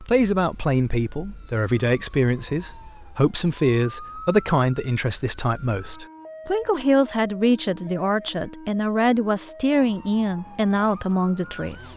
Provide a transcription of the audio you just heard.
Plays about plain people, their everyday experiences, hopes and fears are the kind that interest this type most. Twinkleheels had reached the orchard, and already was staring in and out among the trees.